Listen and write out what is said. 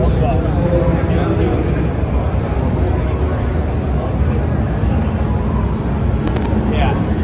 (no speech)